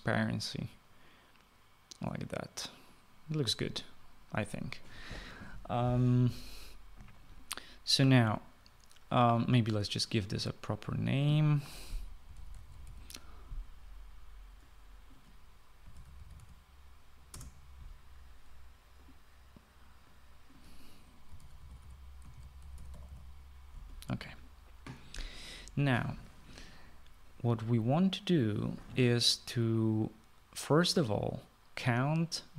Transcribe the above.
transparency like that. It looks good, I think. So now maybe let's just give this a proper name. Okay. Now, what we want to do is to, first of all, count